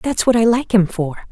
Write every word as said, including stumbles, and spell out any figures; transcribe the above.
That's what I like him for.